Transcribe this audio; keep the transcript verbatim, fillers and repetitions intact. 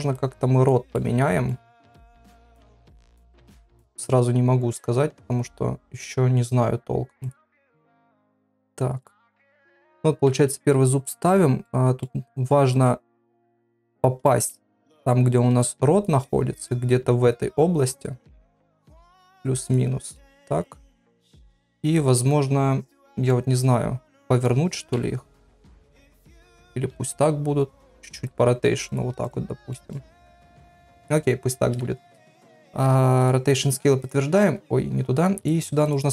как-то мы род поменяем. Сразу не могу сказать, потому что еще не знаю толком. Так. Вот, получается, первый зуб ставим. А тут важно попасть там, где у нас род находится, где-то в этой области. Плюс-минус. Так. И, возможно, я вот не знаю, повернуть, что ли, их. Или пусть так будут. Чуть-чуть по ротейшну, вот так вот, допустим. Окей, пусть так будет. Ротейшн скилл подтверждаем. Ой, не туда. И сюда нужно